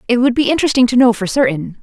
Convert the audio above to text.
It would be interesting to know for certain.